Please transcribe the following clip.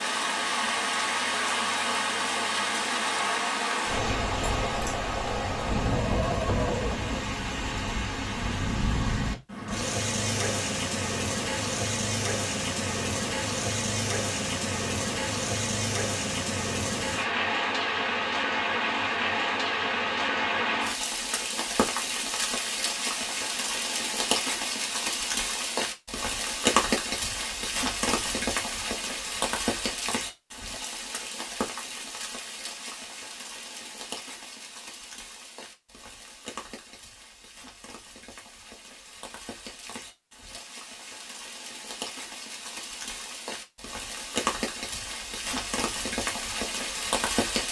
(no speech)